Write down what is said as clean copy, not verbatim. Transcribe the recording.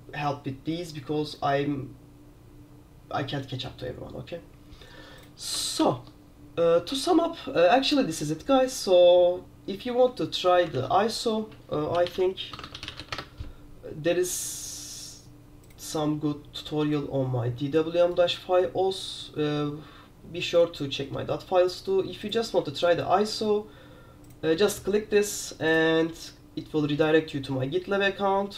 help with these because I can't catch up to everyone, okay? So, to sum up, actually this is it, guys. So, if you want to try the ISO, I think there is some good tutorial on my DWM-5OS. Be sure to check my .files too. If you just want to try the ISO, just click this and it will redirect you to my GitLab account.